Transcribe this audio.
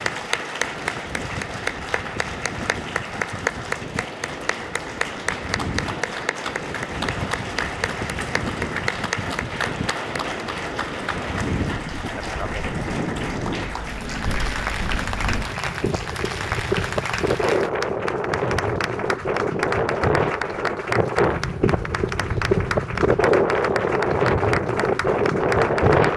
(no speech)